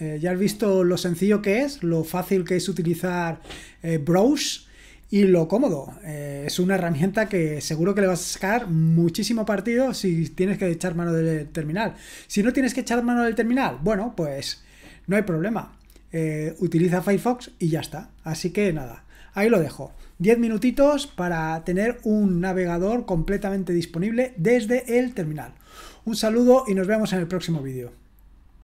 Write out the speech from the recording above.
Ya has visto lo sencillo que es, lo fácil que es utilizar Browse y lo cómodo. Es una herramienta que seguro que le vas a sacar muchísimo partido si tienes que echar mano del terminal. Si no tienes que echar mano del terminal, bueno, pues no hay problema. Utiliza Firefox y ya está. Así que nada, ahí lo dejo. 10 minutitos para tener un navegador completamente disponible desde el terminal. Un saludo y nos vemos en el próximo vídeo.